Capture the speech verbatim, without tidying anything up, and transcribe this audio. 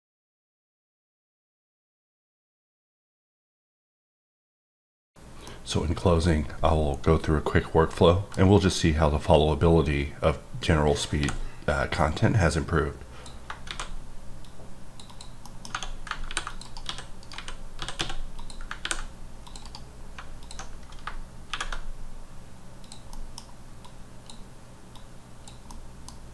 So in closing, I will go through a quick workflow and we'll just see how the followability of General Speed uh, content has improved.